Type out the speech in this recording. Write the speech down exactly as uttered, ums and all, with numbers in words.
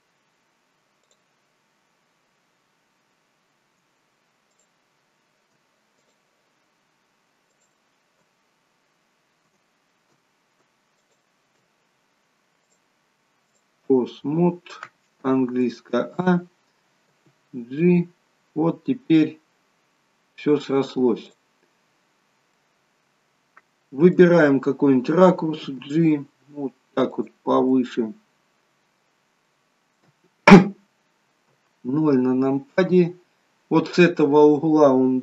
Посмот, английское А, G. Вот теперь все срослось. Выбираем какой-нибудь ракурс G, вот так вот повыше. ноль на нампаде. Вот с этого угла он